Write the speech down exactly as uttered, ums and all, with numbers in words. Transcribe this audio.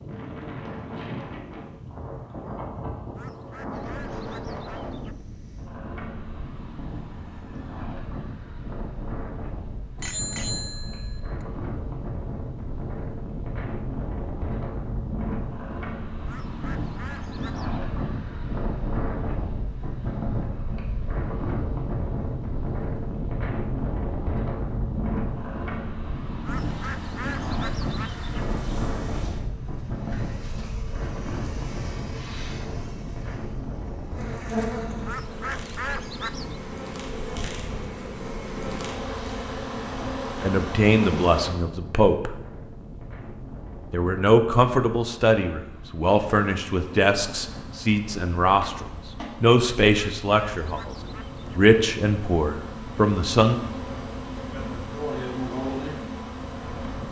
and obtained the blessing of the Pope. There were no comfortable study rooms, well furnished with desks, seats, and rostrums, no spacious lecture halls, rich and poor, from the sun